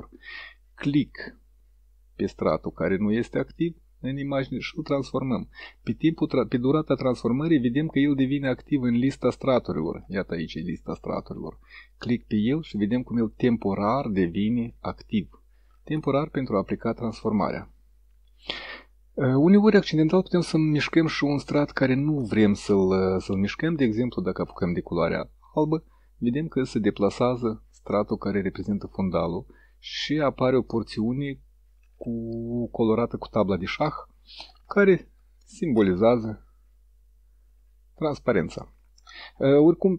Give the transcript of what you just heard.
click pe stratul care nu este activ în imagine și îl transformăm. Pe durata transformării vedem că el devine activ în lista straturilor. Iată aici e lista straturilor. Click pe el și vedem cum el temporar devine activ. Temporar pentru a aplica transformarea. Uneori accidental putem să mișcăm și un strat care nu vrem să-l mișcăm. De exemplu, dacă apucăm de culoarea albă, vedem că se deplasează stratul care reprezintă fundalul și apare o porțiune colorată cu tabla de șah, care simbolizează transparența. Oricum,